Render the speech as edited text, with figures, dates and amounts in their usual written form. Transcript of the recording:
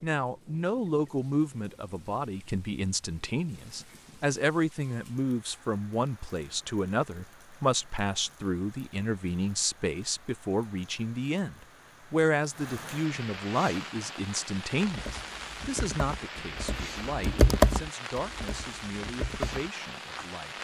Now, no local movement of a body can be instantaneous, as everything that moves from one place to another must pass through the intervening space before reaching the end, whereas the diffusion of light is instantaneous. This is not the case with light, since darkness is merely a privation of light.